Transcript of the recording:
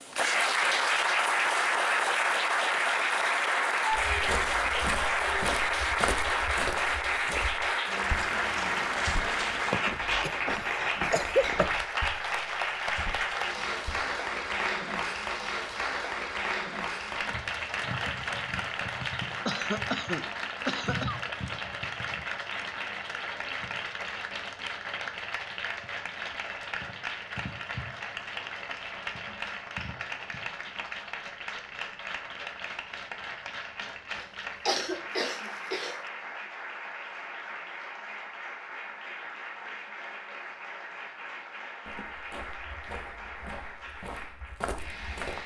(no speech)